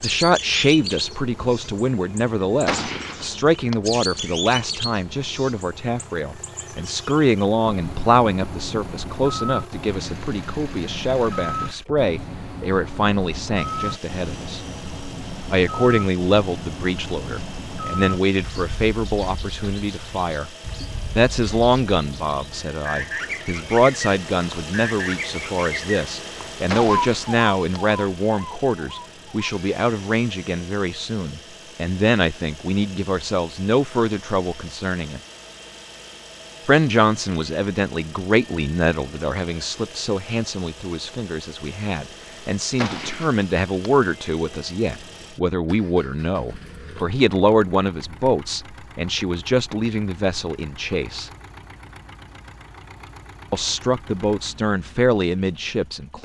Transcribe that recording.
The shot shaved us pretty close to windward nevertheless, striking the water for the last time just short of our taffrail, and scurrying along and plowing up the surface close enough to give us a pretty copious shower bath of spray ere it finally sank just ahead of us. I accordingly leveled the breech loader, and then waited for a favorable opportunity to fire. "That's his long gun, Bob," said I. "His broadside guns would never reach so far as this, and though we're just now in rather warm quarters, we shall be out of range again very soon, and then I think we need give ourselves no further trouble concerning it." Friend Johnson was evidently greatly nettled at our having slipped so handsomely through his fingers as we had, and seemed determined to have a word or two with us yet, whether we would or no, for he had lowered one of his boats, and she was just leaving the vessel in chase. Struck the boat's stern fairly amidships and